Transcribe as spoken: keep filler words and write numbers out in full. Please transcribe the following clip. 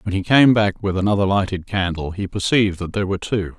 When he came back with another lighted candle, he perceived that there were two.